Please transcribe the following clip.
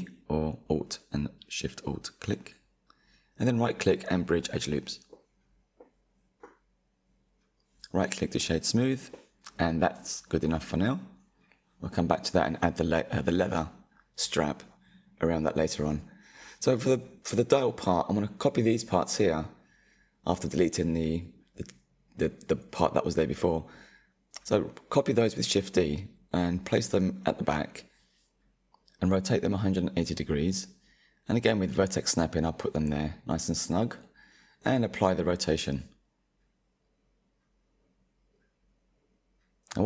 or Alt and Shift Alt click, and then right click and bridge edge loops. Right click to shade smooth, and that's good enough for now. We'll come back to that and add the leather strap around that later on. So for the dial part, I'm going to copy these parts here after deleting the part that was there before. So copy those with Shift D and place them at the back and rotate them 180 degrees. And again with vertex snapping, I'll put them there nice and snug and apply the rotation.